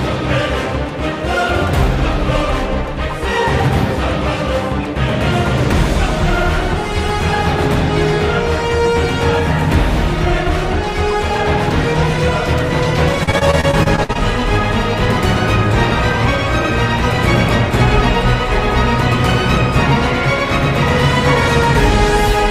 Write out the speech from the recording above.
(no speech)